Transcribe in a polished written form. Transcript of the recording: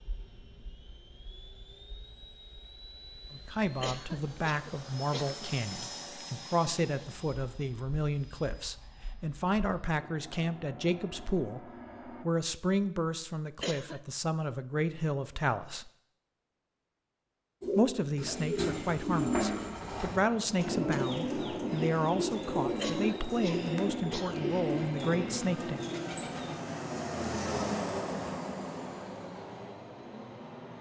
From Kaibab to the back of Marble Canyon and cross it at the foot of the Vermilion Cliffs and find our packers camped at Jacob's Pool, where a spring bursts from the cliff at the summit of a great hill of talus. Most of these snakes are quite harmless, but rattlesnakes abound, and they are also caught, for they play the most important role in the Great Snake Dance.